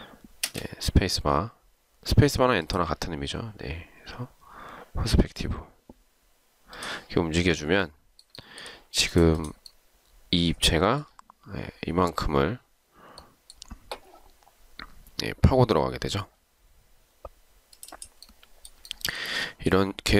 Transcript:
네, 스페이스바는 엔터나 같은 의미죠. 네, 그래서 퍼스펙티브 이렇게 움직여주면 지금 이 입체가 이만큼을 파고 들어가게 되죠. 이렇게